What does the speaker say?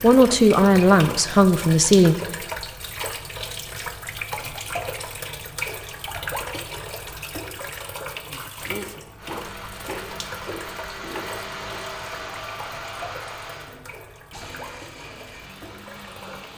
1 or 2 iron lamps hung from the ceiling.